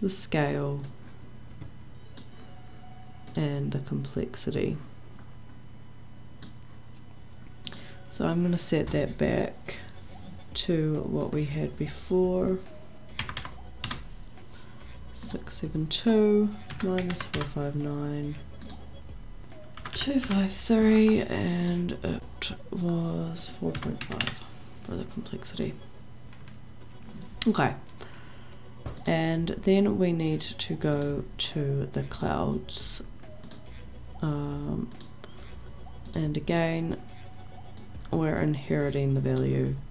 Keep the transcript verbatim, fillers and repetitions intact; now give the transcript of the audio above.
the scale and the complexity. So I'm going to set that back to what we had before. six seven two minus four five nine, two five three, and it was four point five for the complexity. Okay, and then we need to go to the clouds, um, and again we're inheriting the value